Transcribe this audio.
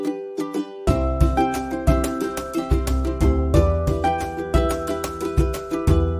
(no speech)